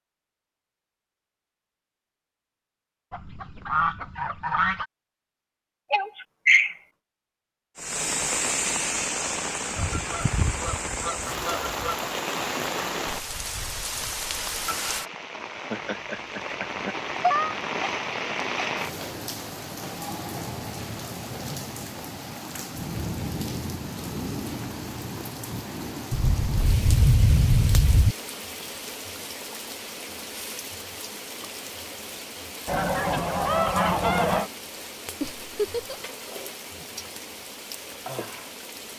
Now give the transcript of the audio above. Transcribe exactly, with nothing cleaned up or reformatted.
(no speech)